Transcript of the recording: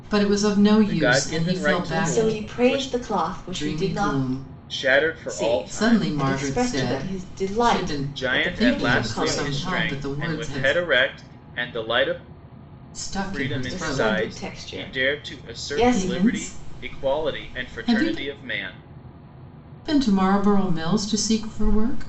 But it was of no use, and he fell back. So he praised the cloth, which he did not shattered for all time. Suddenly Margaret said, his delight giant at last in his strength, and with head erect and the light of freedom in his eyes, he dared to assert liberty, equality, and fraternity of man. Been to Marlborough Mills to seek for work?